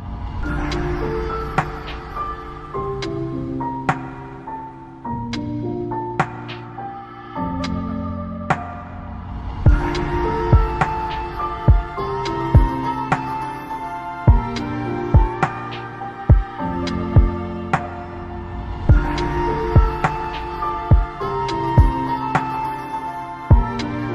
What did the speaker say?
(no speech)